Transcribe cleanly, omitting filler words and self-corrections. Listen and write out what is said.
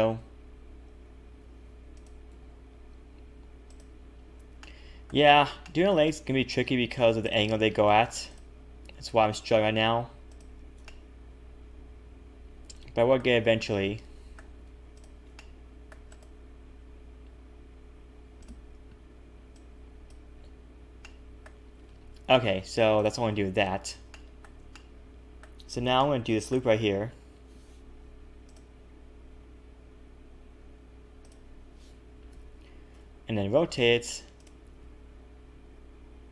Yeah, doing legs can be tricky because of the angle they go at. That's why I'm struggling right now. But we'll get eventually. Okay, so that's what I'm going to do with that. So now I'm going to do this loop right here. And then rotate it.